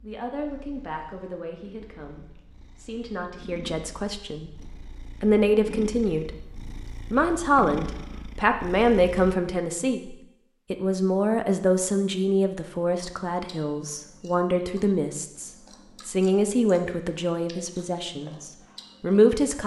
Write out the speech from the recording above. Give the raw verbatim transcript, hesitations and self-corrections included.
The other, looking back over the way he had come, seemed not to hear Jed's question, and the native continued. Mine's Holland. Pap and Mam, they come from Tennessee. It was more as though some genie of the forest-clad hills wandered through the mists, singing as he went with the joy of his possessions, removed his